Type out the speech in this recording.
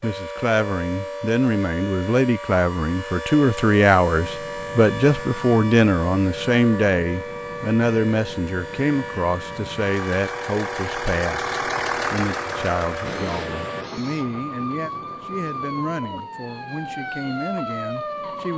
Mrs. Clavering then remained with Lady Clavering for 2 or 3 hours, but just before dinner on the same day another messenger came across to say that hope was past, and that the child had gone. And yet she had been running, for when she came in again she